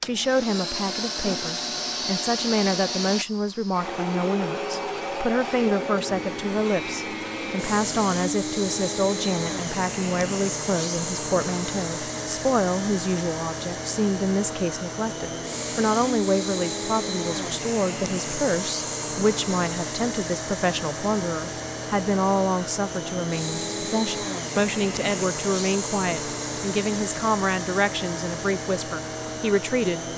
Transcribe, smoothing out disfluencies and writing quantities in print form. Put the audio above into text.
She showed him a packet of papers, in such a manner that the motion was remarked by no one else, put her finger for a second to her lips, and passed on as if to assist old Janet in packing Waverley's clothes in his portmanteau. Spoil, his usual object, seemed in this case neglected, for not only Waverley's property was restored, but his purse, which might have tempted this professional plunderer, had been all along suffered to remain in his possession. Motioning to Edward to remain quiet, and giving his comrade directions in a brief whisper, he retreated,